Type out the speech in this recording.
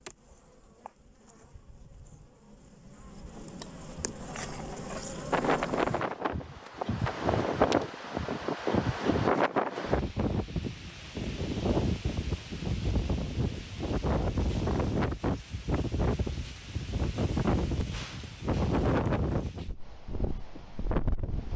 (no speech)